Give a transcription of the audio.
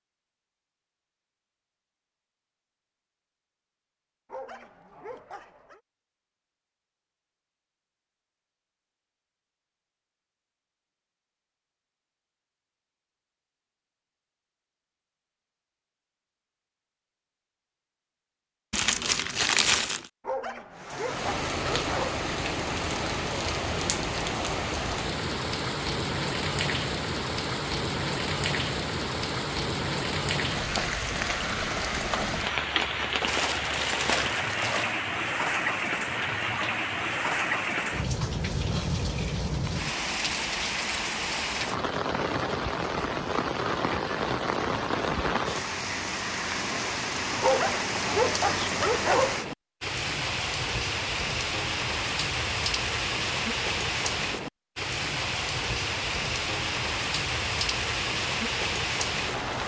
(no speech)